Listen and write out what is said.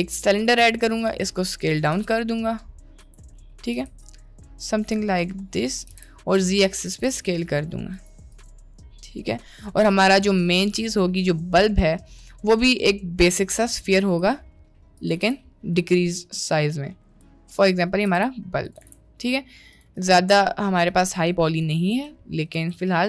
एक cylinder add करूँगा, इसको स्केल डाउन कर दूँगा, ठीक है, समथिंग लाइक दिस, और Z एक्सिस पे स्केल कर दूँगा, ठीक है। और हमारा जो मेन चीज़ होगी, जो बल्ब है, वो भी एक बेसिक सा स्फीयर होगा लेकिन डिक्रीज साइज में। फॉर एग्जांपल ये हमारा बल्ब है, ठीक है। ज़्यादा हमारे पास हाई पॉली नहीं है, लेकिन फ़िलहाल